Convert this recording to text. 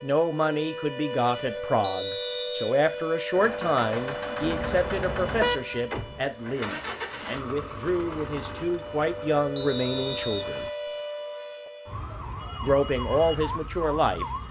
No money could be got at Prague, so after a short time he accepted a professorship at Linz, and withdrew with his 2 quite young remaining children. Groping all his mature life